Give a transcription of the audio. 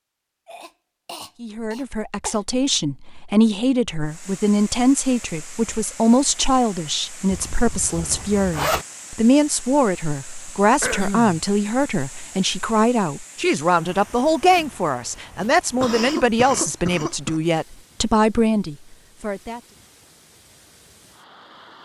He heard of her exaltation, and he hated her with an intense hatred which was almost childish in its purposeless fury. The man swore at her, grasped her arm till he hurt her, and she cried out, "She's rounded up the whole gang for us, and that's more than anybody else has been able to do yet," to buy brandy, for at that